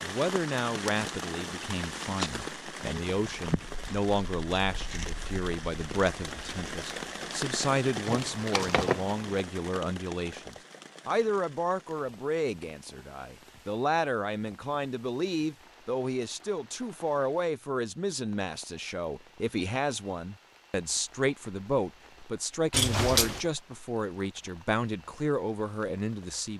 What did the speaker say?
The weather now rapidly became finer, and the ocean, no longer lashed into fury by the breath of the tempest, subsided once more into long, regular undulations. "Either a bark or a brig," answered I. "The latter I am inclined to believe, though he is still too far away for his mizzenmast to show, if he has one." Head straight for the boat, but striking the water just before it reached her, bounded clear over her and into the sea